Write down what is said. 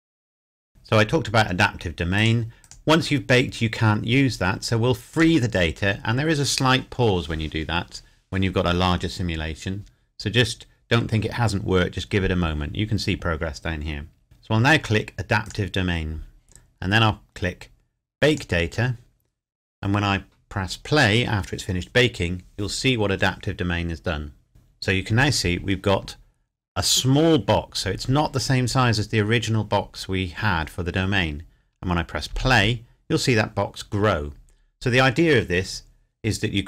So I talked about adaptive domain. Once you've baked, you can't use that, so we'll free the data, and there is a slight pause when you do that, when you've got a larger simulation. So just don't think it hasn't worked, just give it a moment. You can see progress down here. So I'll now click adaptive domain, and then I'll click bake data, and when I press play after it's finished baking, you'll see what adaptive domain has done. So you can now see we've got a small box, so it's not the same size as the original box we had for the domain. And when I press play, you'll see that box grow. So the idea of this is that you